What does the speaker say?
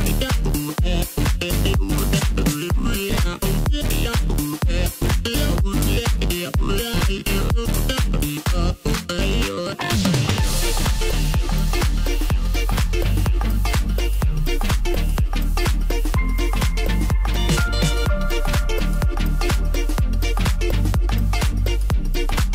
(no speech)